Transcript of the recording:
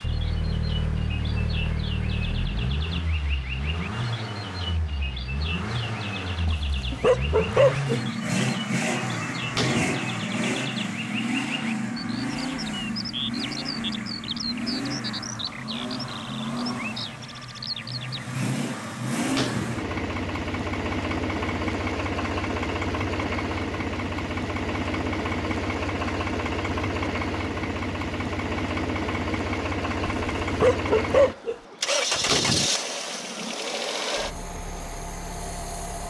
(no speech)